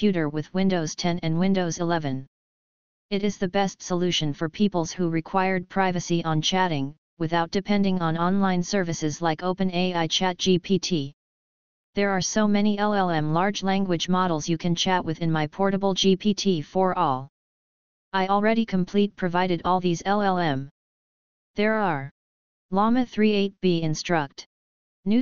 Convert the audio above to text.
computer with Windows 10 and Windows 11. It is the best solution for people who required privacy on chatting, without depending on online services like OpenAI ChatGPT. There are so many LLM large language models you can chat with in my portable GPT-4All. I already provided all these LLM. There are Llama 3.8b Instruct,